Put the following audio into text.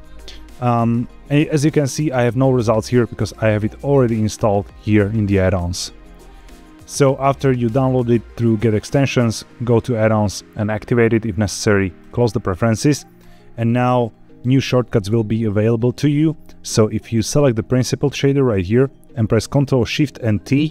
As you can see, I have no results here because I have it already installed here in the add-ons. So after you download it through Get Extensions, go to add-ons and activate it if necessary, close the preferences, and now new shortcuts will be available to you. So if you select the principled shader right here and press Ctrl Shift and T,